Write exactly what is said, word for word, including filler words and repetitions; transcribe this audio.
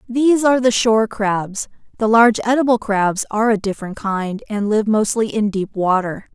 These are the shore crabs. The large edible crabs are a different kind and live mostly in deep water.